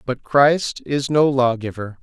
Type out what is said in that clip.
But Christ is no lawgiver.